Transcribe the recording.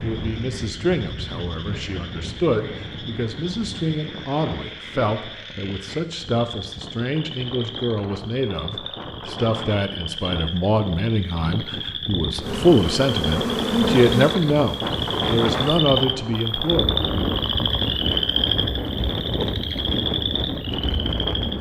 It would be Mrs. Stringham's, however, she understood, because Mrs. Stringham oddly felt that with such stuff as the strange English girl was made of, stuff that, in spite of Maud Manningham, who was full of sentiment, she had never known, there was none other to be employed.